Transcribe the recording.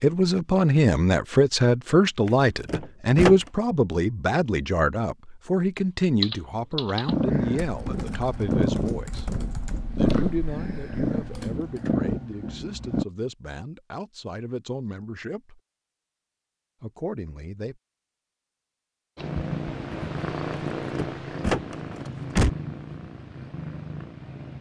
It was upon him that Fritz had first alighted, and he was probably badly jarred up, for he continued to hop around and yell at the top of his voice. "Do you deny that you have ever betrayed the existence of this band outside of its own membership?" Accordingly, they